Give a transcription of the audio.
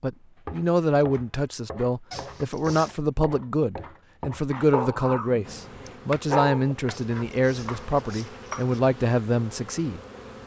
But you know that I wouldn't touch this bill if it were not for the public good, and for the good of the colored race, much as I am interested in the heirs of this property and would like to have them succeed.